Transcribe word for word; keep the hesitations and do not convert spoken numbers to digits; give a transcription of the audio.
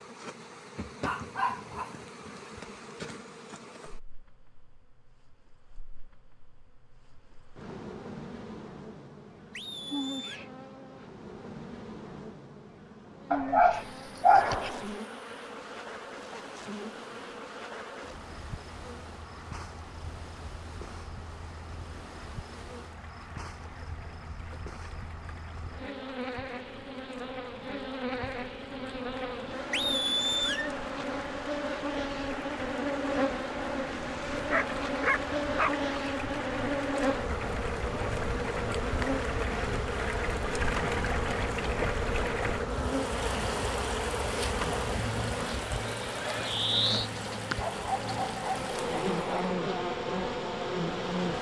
(no speech)